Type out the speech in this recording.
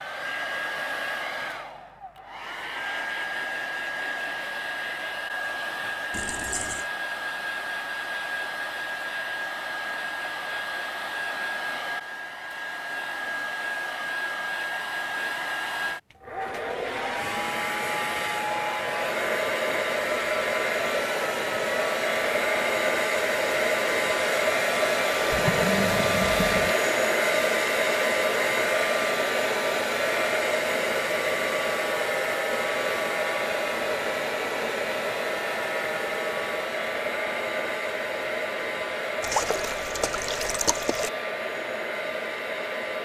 (no speech)